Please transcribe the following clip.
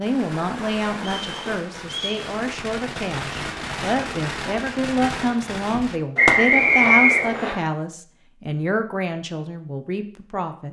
They will not lay out much at first as they are short of cash, but if ever good luck comes along, they will fit up the house like a palace, and your grandchildren will reap the profit.